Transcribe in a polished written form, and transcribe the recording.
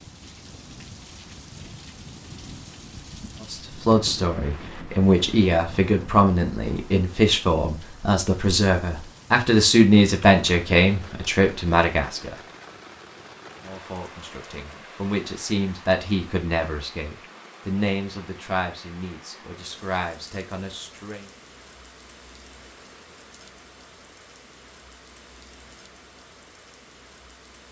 Lost flood story, in which Ea figured prominently in fish form as the preserver. After the Sudanese adventure came a trip to Madagascar, more fort constructing, from which it seemed that he could never escape. The names of the tribes he meets or describes take on a strange